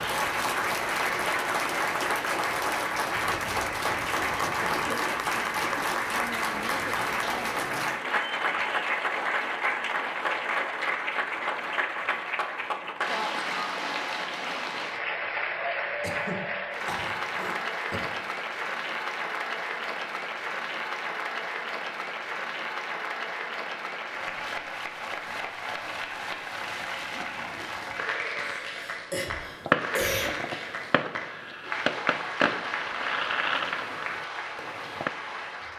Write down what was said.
(no speech)